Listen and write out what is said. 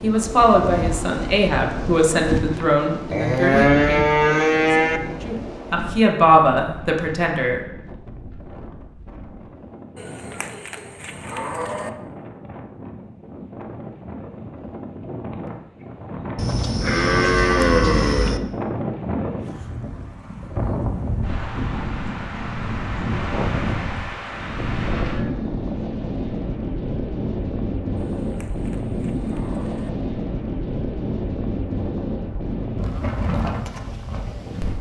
He was followed by his son Ahab, who ascended the throne in the 38th year. Achiababa, the pretender.